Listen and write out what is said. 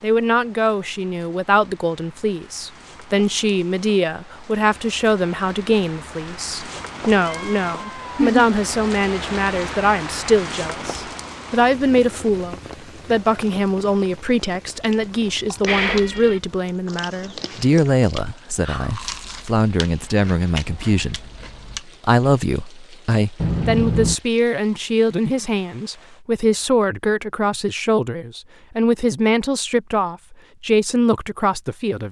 They would not go, she knew, without the golden fleece. Then she, Medea, would have to show them how to gain the fleece. No, Madame has so managed matters that I am still jealous. That I have been made a fool of, that Buckingham was only a pretext, and that Guiche is the one who is really to blame in the matter. Dear Layla, said I, floundering and stammering in my confusion, I love you. Then with the spear and shield in his hands, with his sword girt across his shoulders, and with his mantle stripped off, Jason looked across the field of